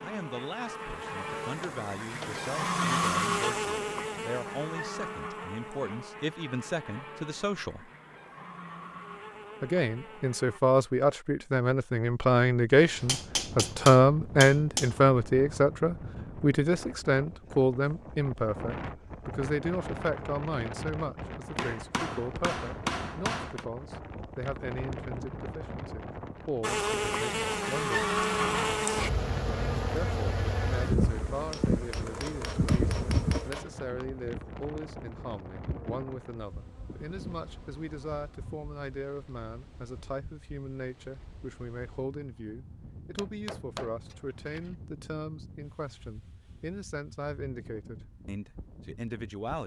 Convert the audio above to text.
I am the last person to undervalue the self-regarding virtues. They are only second in importance, if even second, to the social. Again, insofar as we attribute to them anything implying negation, as term, end, infirmity, etc., we to this extent call them imperfect, because they do not affect our mind so much as the things which we call perfect, not because they have any intrinsic deficiency, or therefore, and insofar as they live in obedience to reason, necessarily live always in harmony, one with another. Inasmuch as we desire to form an idea of man as a type of human nature which we may hold in view, it will be useful for us to retain the terms in question, in the sense I have indicated. And to individuality.